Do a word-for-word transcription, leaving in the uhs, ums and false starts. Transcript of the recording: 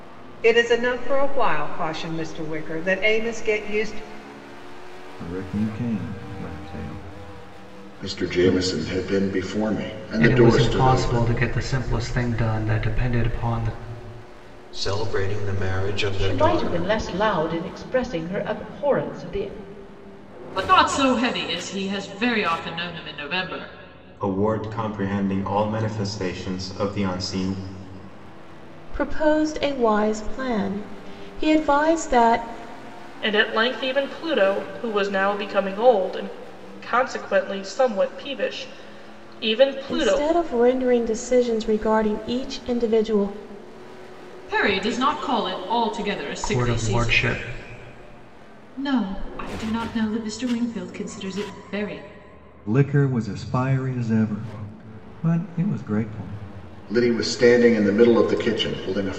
It is enough for a while, cautioned Mister Wicker, that Amos get used to... I reckon you can, Blacktail. Mister Jameson had been before me, and, and the door stood open. It was impossible to get the simplest thing done that depended upon the... Celebrating the marriage of their daughter. She might have been less loud in expressing her abhorrence of the... But not so heavy, as he has very often known them in November. A ward comprehending all manifestations of the unseen. Proposed a wise plan. He advised that... And at length even Pluto, who was now becoming old and consequently somewhat peevish, even Pluto... Instead of rendering decisions regarding each individual... Perry does not call it altogether a sickly Court of season. Lordship. No, I do not know that Mister Wingfield considers it very. Liquor was as fiery as ever, but it was grateful. Liddy was standing in the middle of the kitchen, holding a